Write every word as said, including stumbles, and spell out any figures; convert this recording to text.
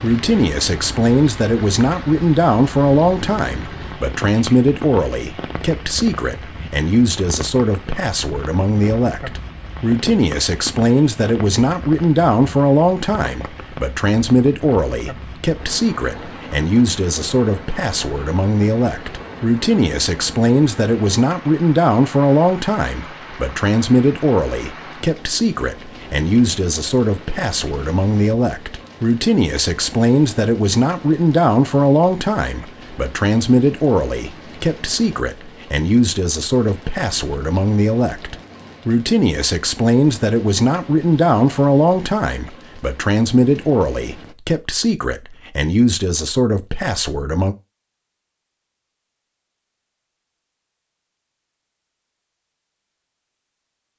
Rutinius explains that it was not written down for a long time, but transmitted orally, kept secret, and used as a sort of password among the elect. Rutinius explains that it was not written down for a long time, but transmitted orally, kept secret, and used as a sort of password among the elect. Rutinius explains that it was not written down for a long time, but transmitted orally, kept secret, and used as a sort of password among the elect. Rutinius explains that it was not written down for a long time, but transmitted orally, kept secret, and used as a sort of password among the elect. Rutinius explains that it was not written down for a long time, but transmitted orally, kept secret, and used as a sort of password among